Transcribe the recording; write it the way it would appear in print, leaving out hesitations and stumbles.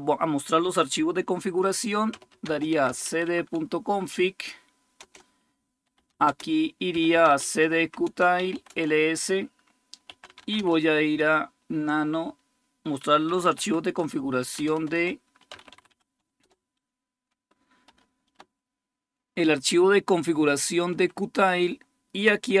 Voy a mostrar los archivos de configuración. Daría cd.config. Aquí iría a cdqtile ls y voy a ir a nano, mostrar los archivos de configuración de el archivo de configuración de Qtile, y aquí